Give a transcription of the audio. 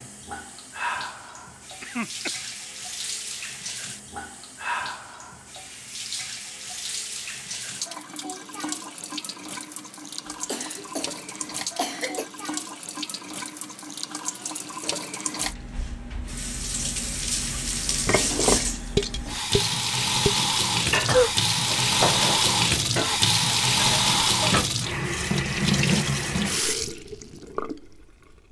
(no speech)